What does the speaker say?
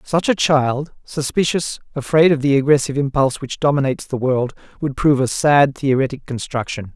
Such a child, suspicious, afraid of the aggressive impulse which dominates the world, would prove a sad theoretic construction.